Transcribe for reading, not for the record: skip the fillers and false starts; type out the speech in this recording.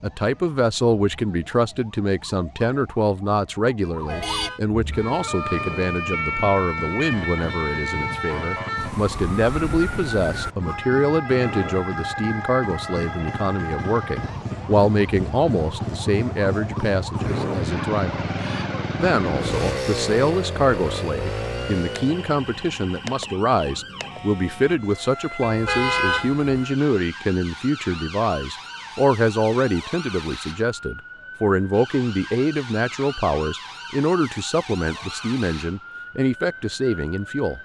a type of vessel which can be trusted to make some 10 or 12 knots regularly, and which can also take advantage of the power of the wind whenever it is in its favor, must inevitably possess a material advantage over the steam cargo slave in economy of working, while making almost the same average passages as its rival. Then also, the sailless cargo slave, in the keen competition that must arise, will be fitted with such appliances as human ingenuity can in the future devise, or has already tentatively suggested, for invoking the aid of natural powers in order to supplement the steam engine and effect a saving in fuel.